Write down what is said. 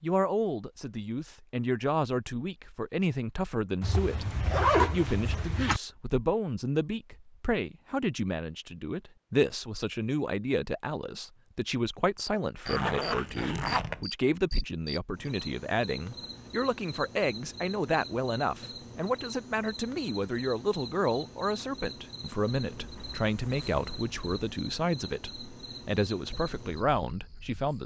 "You are old," said the youth, "and your jaws are too weak For anything tougher than suet; But you finished the goose with the bones and the beak. Pray, how did you manage to do it?" This was such a new idea to Alice that she was quite silent for a minute or two, which gave the pigeon the opportunity of adding: "You're looking for eggs, I know that well enough, and what does it matter to me whether you're a little girl or a serpent?" For a minute, trying to make out which were the two sides of it, and as it was perfectly round, she found that